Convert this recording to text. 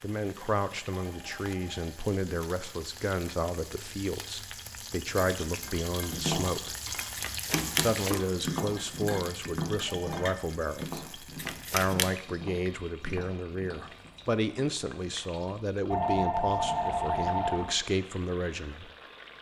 The men crouched among the trees and pointed their restless guns off at the fields. They tried to look beyond the smoke. Suddenly those close forests would bristle with rifle barrels. Iron-like brigades would appear in the rear. But he instantly saw that it would be impossible for him to escape from the regiment.